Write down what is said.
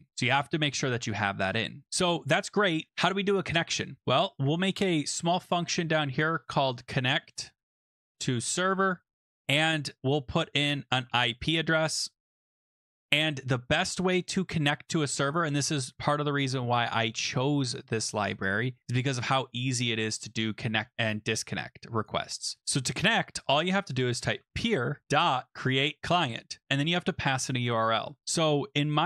So you have to make sure that you have that in. So that's great. How do we do a connection? Well, we'll make a small function down here called connect to server, and we'll put in an IP address. And the best way to connect to a server, and this is part of the reason why I chose this library, is because of how easy it is to do connect and disconnect requests. So to connect, all you have to do is type peer.createClient, and then you have to pass in a URL. So in my